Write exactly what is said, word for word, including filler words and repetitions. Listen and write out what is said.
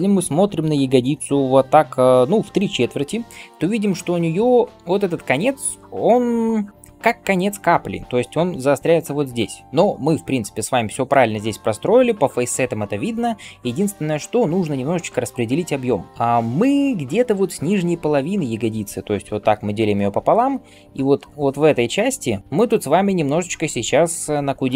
Если мы смотрим на ягодицу вот так, ну, в три четверти, то видим, что у нее вот этот конец, он как конец капли, то есть он заостряется вот здесь. Но мы, в принципе, с вами все правильно здесь простроили, по фейссетам это видно. Единственное, что нужно немножечко распределить объем. А мы где-то вот с нижней половины ягодицы, то есть вот так мы делим ее пополам, и вот, вот в этой части мы тут с вами немножечко сейчас накудим